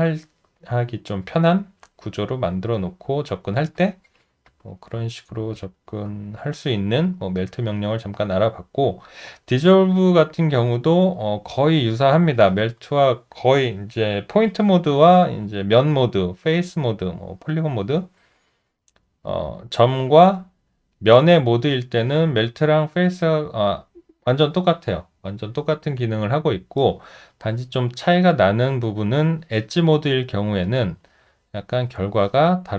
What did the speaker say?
접근하기 좀 편한 구조로 만들어 놓고 접근할 때 그런 식으로 접근할 수 있는 멜트 명령을 잠깐 알아봤고, 디졸브 같은 경우도 거의 유사합니다. 멜트와 거의 이제 포인트 모드와 이제 면 모드, 페이스 모드, 폴리곤 모드, 점과 면의 모드일 때는 멜트랑 페이스가 완전 똑같아요. 완전 똑같은 기능을 하고 있고, 단지 좀 차이가 나는 부분은 엣지 모드일 경우에는 약간 결과가 다른